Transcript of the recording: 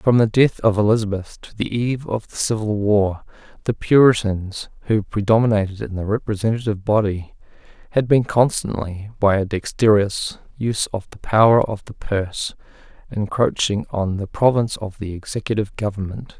From the death of Elizabeth to the eve of the Civil War, the Puritans, who predominated in the representative body, had been constantly, by a dexterous use of the power of the purse, encroaching on the province of the executive government.